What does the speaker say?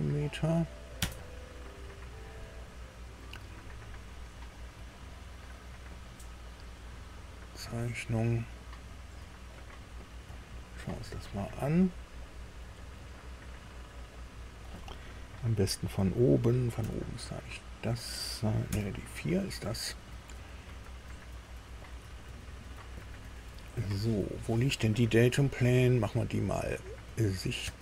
Meter. Zeichnung. Schauen wir uns das mal an. Am besten von oben. Von oben ist eigentlich das. Ne, die 4 ist das. So, wo liegt denn die Datum Plane? Machen wir die mal sichtbar.